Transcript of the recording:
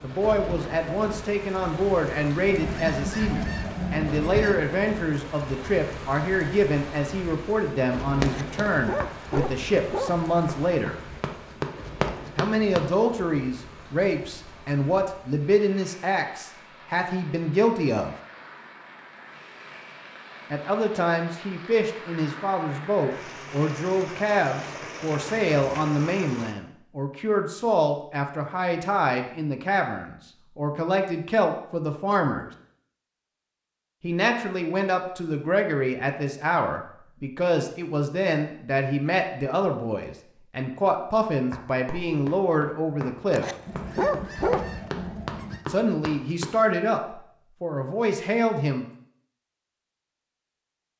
The boy was at once taken on board and rated as a seaman, and the later adventures of the trip are here given as he reported them on his return with the ship some months later. How many adulteries, rapes, and what libidinous acts hath he been guilty of? At other times he fished in his father's boat, or drove calves for sale on the mainland, or cured salt after high tide in the caverns, or collected kelp for the farmers. He naturally went up to the Gregory at this hour, because it was then that he met the other boys, and caught puffins by being lowered over the cliff. Suddenly he started up, for a voice hailed him